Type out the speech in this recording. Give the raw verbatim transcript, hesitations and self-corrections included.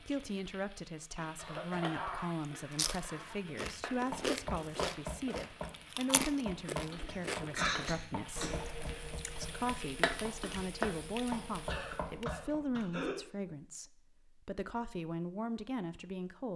Guilty interrupted his task of running up columns of impressive figures to ask his callers to be seated, and opened the interview with characteristic abruptness. Must coffee be placed upon a table boiling hot, it will fill the room with its fragrance. But the coffee, when warmed again after being cold,